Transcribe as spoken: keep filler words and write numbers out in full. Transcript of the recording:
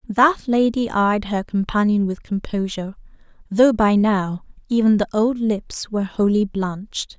That lady eyed her companion with composure, though by now even the old lips were wholly blanched.